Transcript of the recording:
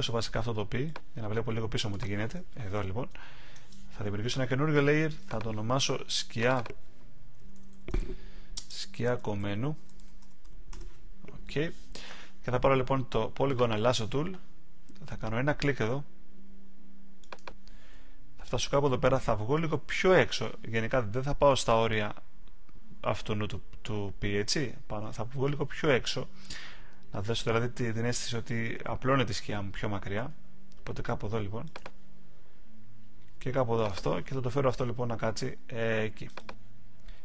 βασικά αυτό το πει, για να βλέπω λίγο πίσω μου τι γίνεται. Εδώ λοιπόν θα δημιουργήσω ένα καινούργιο layer, θα το ονομάσω σκιά κομμένου. Okay. Και θα πάρω λοιπόν το Polygon Lasso Tool, θα κάνω ένα κλικ εδώ, θα φτάσω κάπου εδώ πέρα, θα βγω λίγο πιο έξω. Γενικά δεν θα πάω στα όρια αυτού του P, έτσι, θα βγω λίγο πιο έξω, να δώσω δηλαδή την αίσθηση ότι απλώνεται η σκιά μου πιο μακριά. Οπότε κάπου εδώ λοιπόν και κάπου εδώ αυτό, και θα το φέρω αυτό λοιπόν να κάτσει εκεί.